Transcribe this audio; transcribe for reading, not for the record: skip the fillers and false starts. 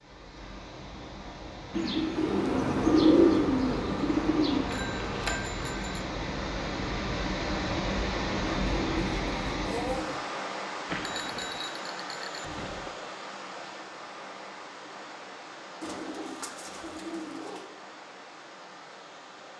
(no speech)